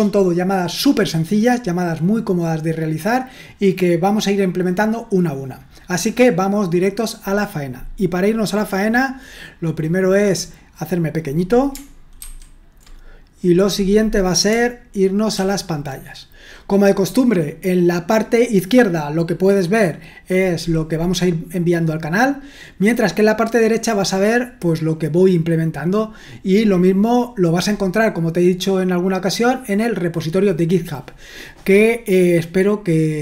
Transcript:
Son todo llamadas súper sencillas, llamadas muy cómodas de realizar y que vamos a ir implementando una a una. Así que vamos directos a la faena. Y para irnos a la faena, lo primero es hacerme pequeñito y lo siguiente va a ser irnos a las pantallas. Como de costumbre, en la parte izquierda lo que puedes ver es lo que vamos a ir enviando al canal, mientras que en la parte derecha vas a ver pues lo que voy implementando, y lo mismo lo vas a encontrar, como te he dicho en alguna ocasión, en el repositorio de GitHub, que espero que